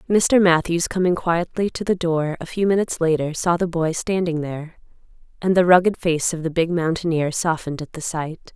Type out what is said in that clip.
Mr. Matthews, coming quietly to the door a few minutes later, saw the boy standing there, and the rugged face of the big mountaineer softened at the sight.